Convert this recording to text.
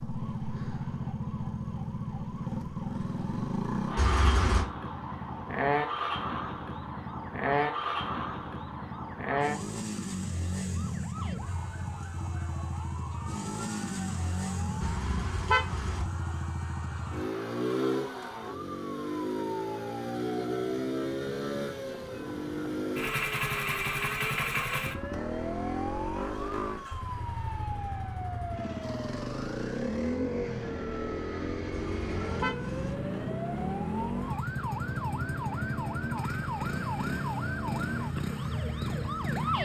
(no speech)